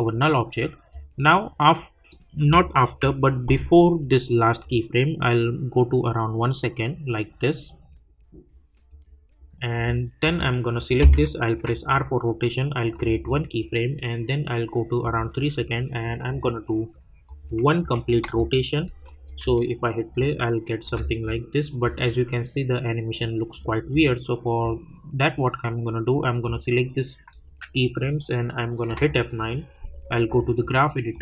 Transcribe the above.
our null object. Now not after but before this last keyframe, I'll go to around 1 second like this, and then I'm gonna select this. I'll press R for rotation. I'll create 1 keyframe, and then I'll go to around 3 seconds, and I'm gonna do 1 complete rotation. So if I hit play, I'll get something like this, but as you can see, the animation looks quite weird. So for that, what I'm gonna do, I'm gonna select this keyframes and I'm gonna hit F9. I'll go to the graph editor.